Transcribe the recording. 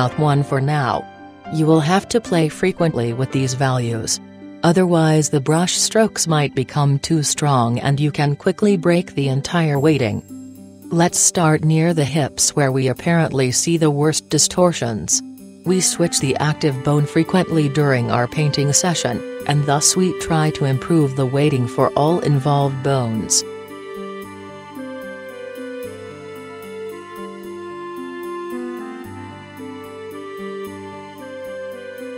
1 for now. You will have to play frequently with these values. Otherwise the brush strokes might become too strong and you can quickly break the entire weighting. Let's start near the hips where we apparently see the worst distortions. We switch the active bone frequently during our painting session, and thus we try to improve the weighting for all involved bones.